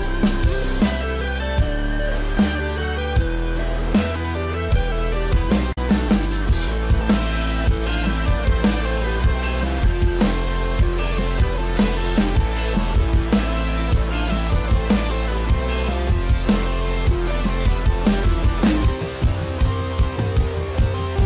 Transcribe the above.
(no speech)